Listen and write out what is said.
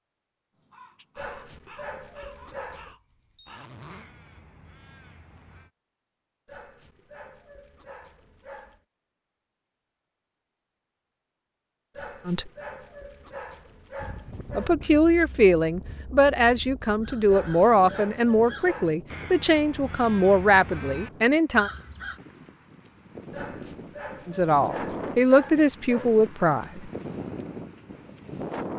A peculiar feeling, but as you come to do it more often and more quickly, the change will come more rapidly, and in time, at all. He looked at his pupil with pride.